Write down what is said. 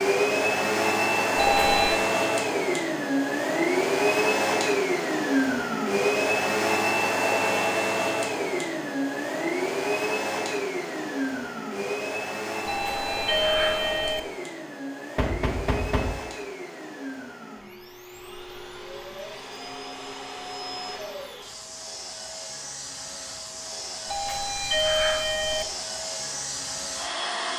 (no speech)